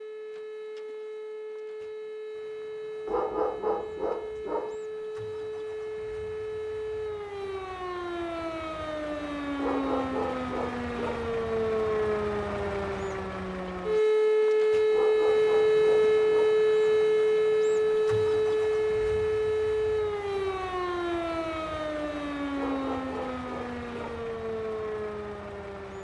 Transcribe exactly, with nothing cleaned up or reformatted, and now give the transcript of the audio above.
(no speech)